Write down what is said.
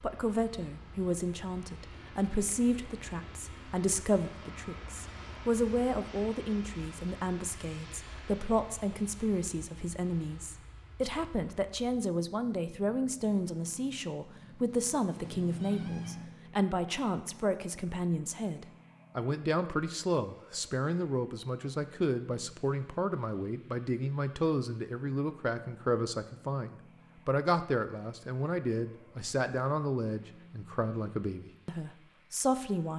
But Corvetto, who was enchanted, and perceived the traps, and discovered the tricks, was aware of all the intrigues and the ambuscades, the plots and conspiracies of his enemies. It happened that Cienzo was one day throwing stones on the seashore with the son of the King of Naples, and by chance broke his companion's head. I went down pretty slow, sparing the rope as much as I could by supporting part of my weight by digging my toes into every little crack and crevice I could find. But I got there at last, and when I did, I sat down on the ledge and cried like a baby. Softly whining.